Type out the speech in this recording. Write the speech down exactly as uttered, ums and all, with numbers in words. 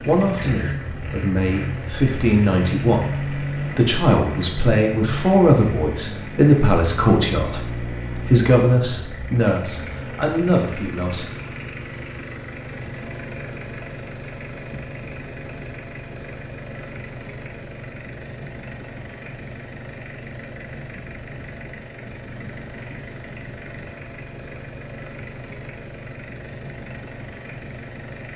One afternoon of May fifteen ninety-one, the child was playing with four other boys in the palace courtyard, his governess, nurse, and another female servant.